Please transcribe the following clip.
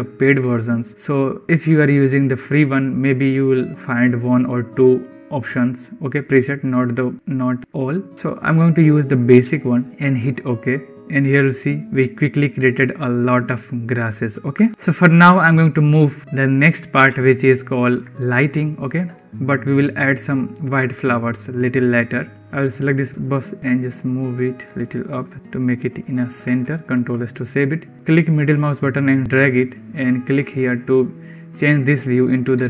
paid versions. So if you are using the free one, maybe you will find 1 or 2 options, okay, preset, not all. So I'm going to use the basic one and hit OK. And here you see we quickly created a lot of grasses. Okay, so for now I'm going to move the next part, which is called lighting. Okay, but we will add some white flowers a little later. I will select this bus and just move it a little up to make it in a center. Control S to save it. Click middle mouse button and drag it, and click here to change this view into the